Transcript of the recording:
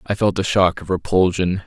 I felt a shock of repulsion